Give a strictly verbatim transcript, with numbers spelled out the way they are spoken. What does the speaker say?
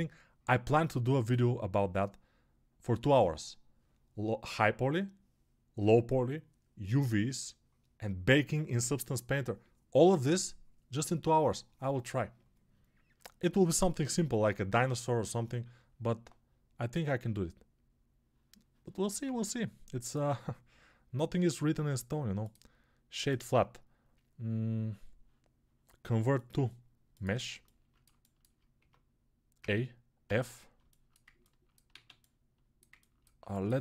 I plan to do a video about that for two hours. Low, high poly, low poly, U Vs, and baking in Substance Painter. All of this just in two hours. I will try. It will be something simple like a dinosaur or something, but I think I can do it. But we'll see, we'll see. It's uh, nothing is written in stone, you know. Shade flat. Mm, convert to mesh. A, F. Uh, let